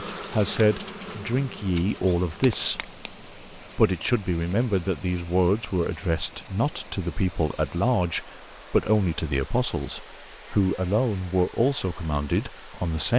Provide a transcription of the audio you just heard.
has said, "Drink ye all of this." But it should be remembered that these words were addressed not to the people at large, but only to the apostles, who alone were also commanded, on the same